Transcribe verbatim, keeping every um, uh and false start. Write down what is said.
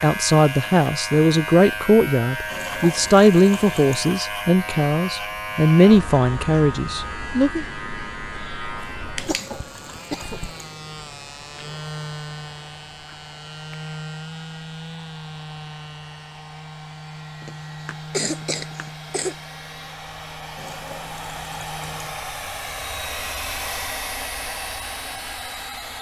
Outside the house there was a great courtyard with stabling for horses and cars and many fine carriages. Look at